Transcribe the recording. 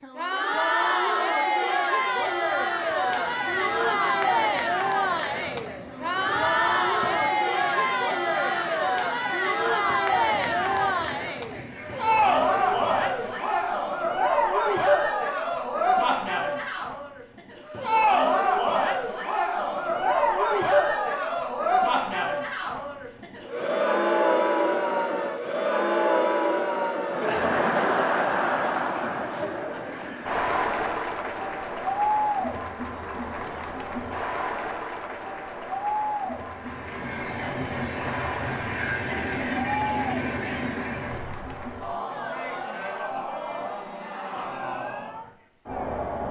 (no speech)